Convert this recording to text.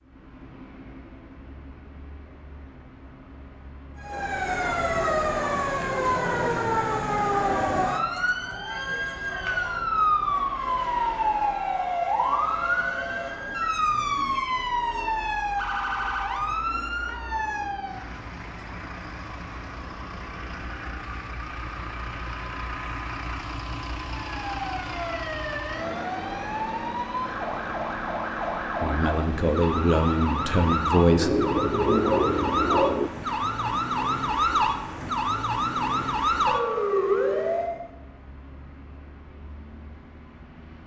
Melancholy, lone tone of voice.